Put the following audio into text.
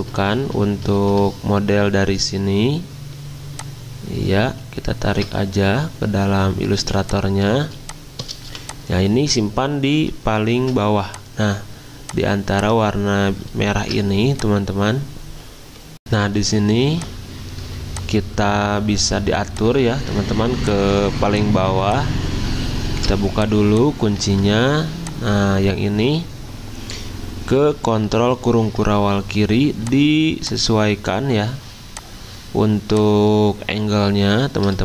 untuk model dari sini ya, kita tarik aja ke dalam ilustratornya ya. Ini simpan di paling bawah, nah di antara warna merah ini teman-teman. Nah di sini kita bisa diatur ya teman-teman ke paling bawah. Kita buka dulu kuncinya. Nah yang ini ke kontrol kurung kurawal kiri, disesuaikan ya untuk angle-nya teman-teman.